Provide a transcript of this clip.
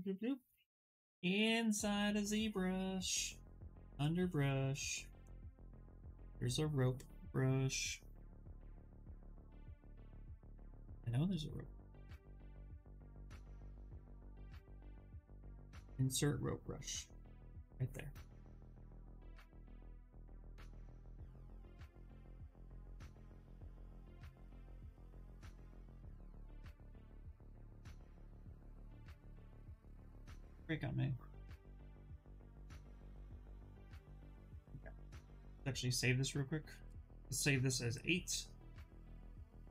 Inside a ZBrush. Underbrush. There's a rope brush. I know there's a rope. Insert rope brush. Right there. Break on me. Okay. Let's actually save this real quick. Let's save this as 8.